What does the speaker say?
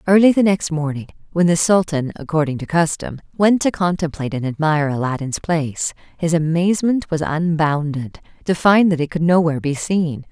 Early the next morning, when the Sultan, according to custom, went to contemplate and admire Aladdin's place, his amazement was unbounded to find that it could nowhere be seen.